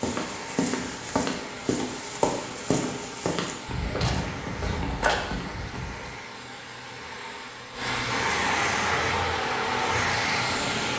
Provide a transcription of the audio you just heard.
(no speech)